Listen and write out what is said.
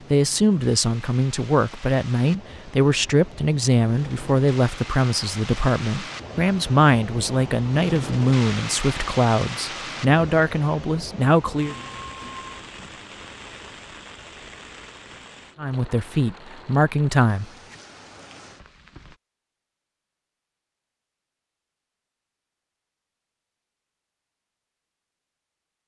They assumed this on coming to work, but at night, they were stripped and examined before they left the premises of the department. Graham's mind was like a night of the moon in swift clouds, now dark and hopeless, now clear. Time with their feet, marking time.